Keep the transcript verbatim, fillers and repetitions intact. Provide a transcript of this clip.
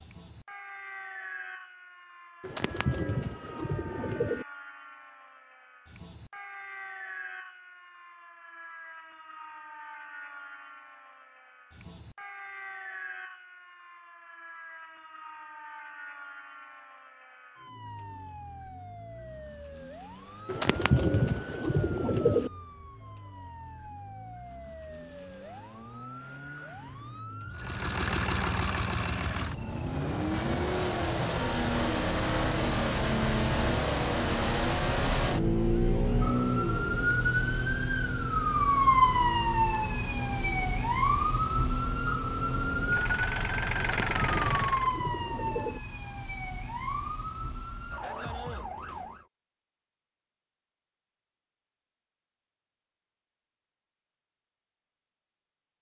(no speech)